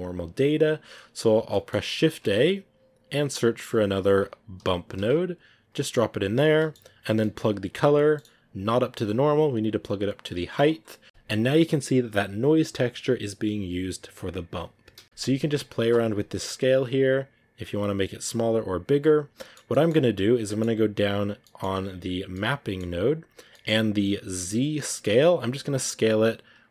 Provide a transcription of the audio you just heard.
normal data. So I'll press Shift A and search for another bump node. Just drop it in there and then plug the color not up to the normal. We need to plug it up to the height. And now you can see that that noise texture is being used for the bump. So you can just play around with this scale here if you want to make it smaller or bigger. What I'm going to do is I'm going to go down on the mapping node and the Z scale. I'm just going to scale it